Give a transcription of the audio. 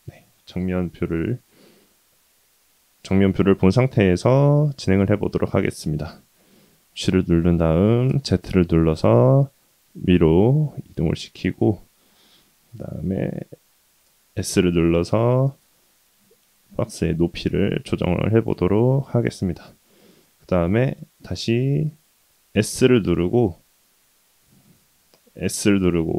정면표를 본 상태에서 진행을 해보도록 하겠습니다. G를 누른 다음 Z를 눌러서 위로 이동을 시키고 그 다음에 S를 눌러서 박스의 높이를 조정을 해보도록 하겠습니다. 그 다음에 다시 S를 누르고